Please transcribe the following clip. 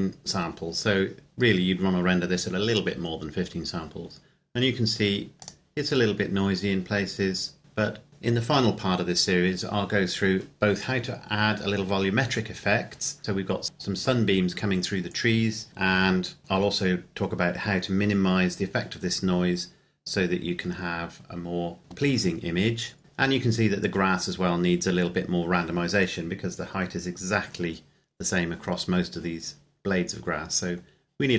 samples. So really you'd want to render this at a little bit more than 15 samples. And you can see it's a little bit noisy in places, but in the final part of this series I'll go through both how to add a little volumetric effects. So we've got some sunbeams coming through the trees, and I'll also talk about how to minimize the effect of this noise so that you can have a more pleasing image. And you can see that the grass as well needs a little bit more randomization because the height is exactly the same across most of these blades of grass. So we need